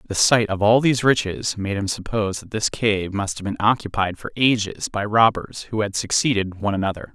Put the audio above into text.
The sight of all these riches made him suppose that this cave must have been occupied for ages by robbers who had succeeded one another.